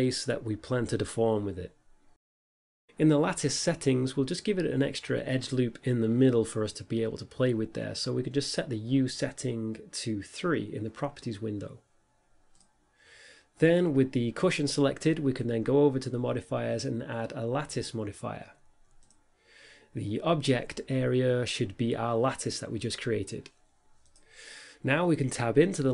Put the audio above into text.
space that we plan to deform with it. In the lattice settings, we'll just give it an extra edge loop in the middle for us to be able to play with there. So we could just set the U setting to 3 in the properties window. Then with the cushion selected, we can then go over to the modifiers and add a lattice modifier. The object area should be our lattice that we just created. Now we can tab into the